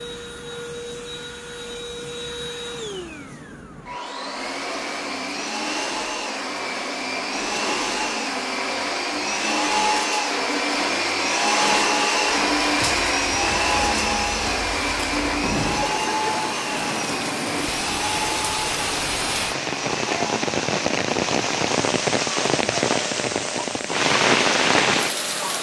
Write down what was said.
(no speech)